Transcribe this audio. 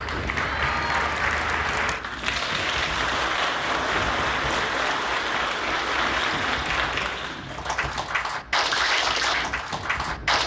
(no speech)